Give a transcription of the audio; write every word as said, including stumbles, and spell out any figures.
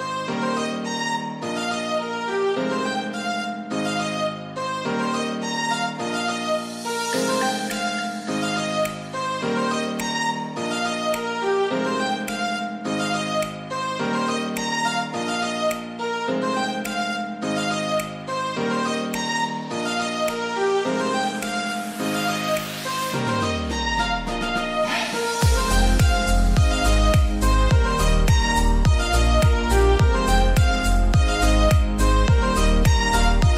(no speech)